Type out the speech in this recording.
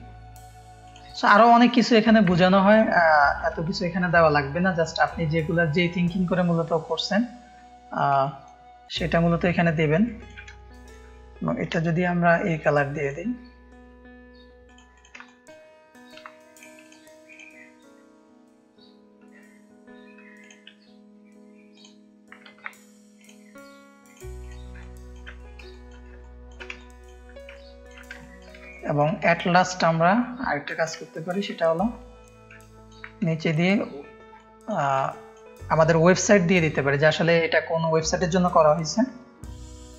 So আরো অনেক কিছু এখানে বোঝানো হয়, এত কিছু এখানে দেওয়া লাগবে না, জাস্ট আপনি যেগুলা যে থিংকিং করে মূলত করছেন সেটা মূলত এখানে দেবেন। এবং এটা যদি আমরা এই কালার দিয়ে দিই, এবং এট লাস্ট আমরা আরেকটা কাজ করতে পারি, সেটা হলো নিচে দিয়ে আমাদের ওয়েবসাইট দিয়ে দিতে পারি, যে আসলে এটা কোন ওয়েবসাইটের জন্য করা হয়েছে।